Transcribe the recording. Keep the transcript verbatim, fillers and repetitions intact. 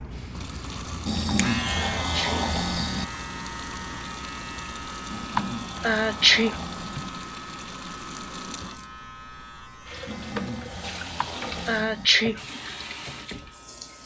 Uh, true. Uh, true.